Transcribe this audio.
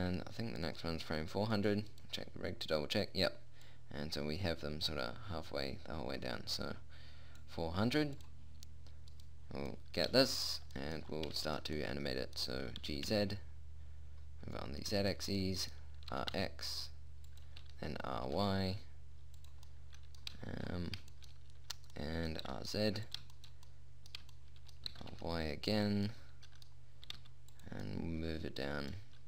And I think the next one's frame 400. Check the rig to double check. Yep. And so we have them sort of halfway the whole way down. So 400. We'll get this and we'll start to animate it. So GZ over on the Z axes, RX, then RY, and RZ, RY again, and we'll move it down